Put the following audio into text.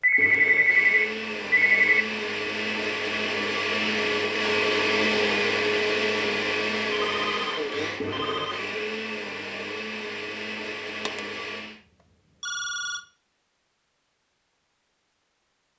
(no speech)